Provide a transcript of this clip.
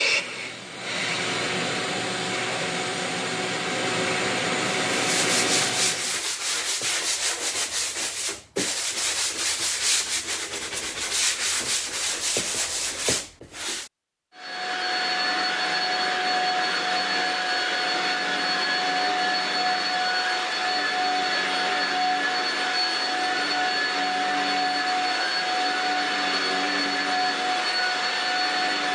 (no speech)